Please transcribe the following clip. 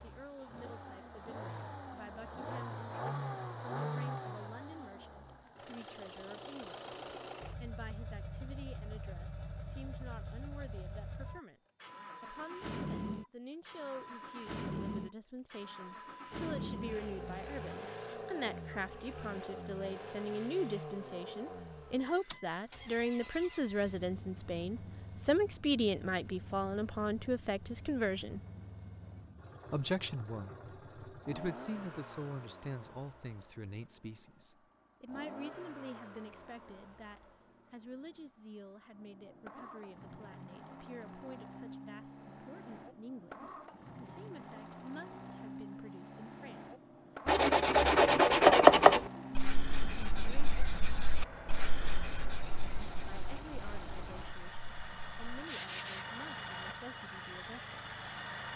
The Earl of Middlesex had been raised by Buckingham to the rank of a London merchant to be Treasurer of England, and by his activity and address seemed not unworthy of that preferment. Upon this event, the Nuncio refused to deliver the dispensation till it should be renewed by Urban, and that crafty pontiff delayed sending a new dispensation in hopes that, during the prince's residence in Spain, some expedient might be fallen upon to effect his conversion. Objection 1. It would seem that the soul understands all things through innate species. It might reasonably have been expected that, as religious zeal had made the recovery of the Palatinate appear a point of such vast importance in England, the same effect must have been produced in France. By every art of negotiation, and many articles must of necessity be adjusted.